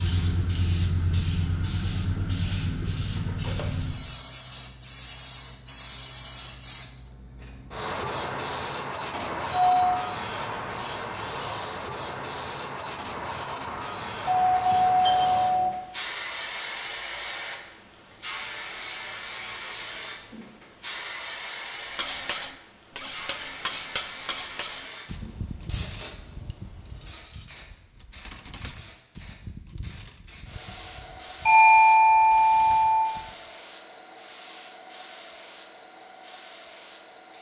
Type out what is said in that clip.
(no speech)